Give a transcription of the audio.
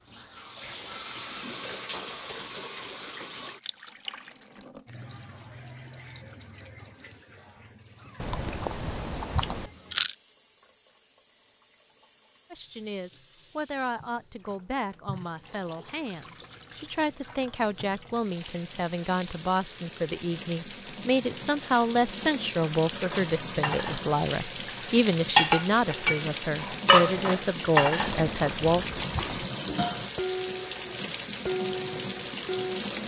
Question is whether I ought to go back on my fellow ham. She tried to think how Jack Wilmington's having gone to Boston for the evening made it somehow less censurable for her to spend it with Lyra, even if she did not approve of her throatedness of gold, as has Walt.